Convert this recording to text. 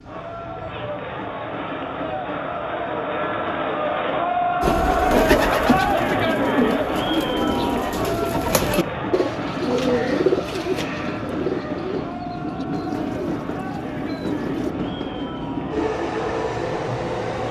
(no speech)